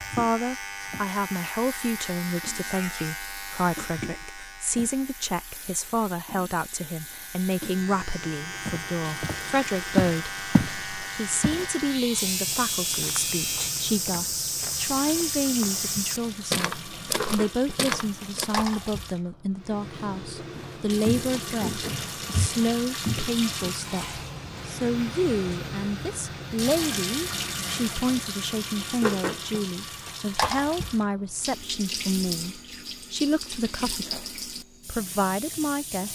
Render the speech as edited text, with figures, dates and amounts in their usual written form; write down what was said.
"Father, I have my whole future in which to thank you," cried Frederick, seizing the cheque his father held out to him and making rapidly for the door. Frederick bowed. He seemed to be losing the faculty of speech, she gasped, trying vainly to control herself, and they both listened to the sound above them in the dark house, the laboured breath, the slow, painful step. "So you and this lady," she pointed a shaking finger at Julie, "have held my reception for me." She looked to the cupboard. "Provided my guest